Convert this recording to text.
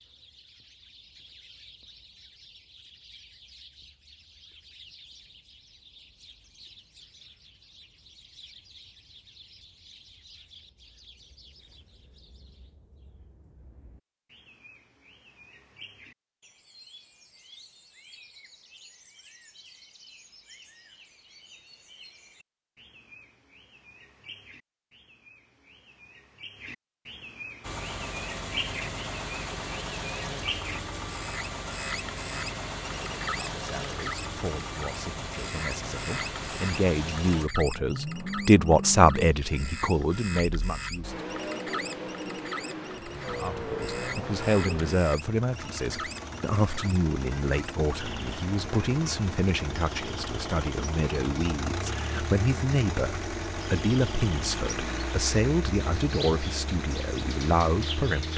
Engaged new reporters, did what sub-editing he could, and made as much use of articles that was held in reserve for emergencies. One afternoon in late autumn, he was putting some finishing touches to a study of meadow weeds, when his neighbour, Adela Pingsford, assailed the outer door of his studio with loud, peremptory